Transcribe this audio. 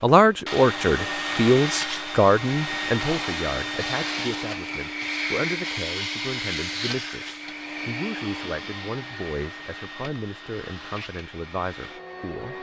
A large orchard, fields, garden, and poultry yard attached to the establishment were under the care and superintendence of the mistress, who usually selected one of the boys as her prime minister and confidential advisor, or,